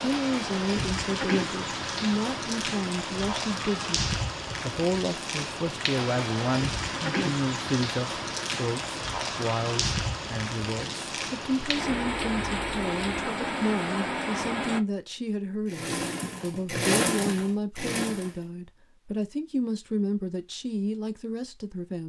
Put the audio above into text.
Henry resigned and said delivered, not inclined to rush his business. The whole of the first year was one continual series of strokes, wiles, and rewards. The composing influence of her on troubled mind was something that she had heard of. We were both very young when my poor mother died, but I think you must remember that she, like the rest of her family,